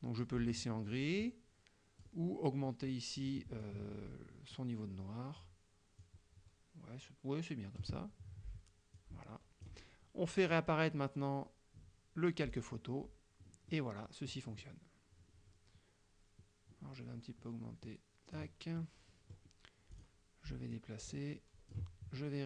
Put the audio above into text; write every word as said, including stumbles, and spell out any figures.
Donc je peux le laisser en gris ou augmenter ici euh, son niveau de noir. Ouais, ouais, c'est bien comme ça. Voilà. On fait réapparaître maintenant le calque photo et voilà, ceci fonctionne. Alors je vais un petit peu augmenter. Tac. Je vais déplacer. Je vais